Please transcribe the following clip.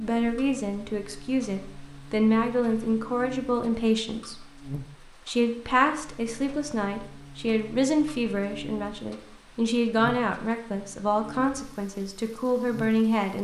better reason to excuse it than Magdalen's incorrigible impatience. She had passed a sleepless night, she had risen feverish and wretched, and she had gone out reckless of all consequences to cool her burning head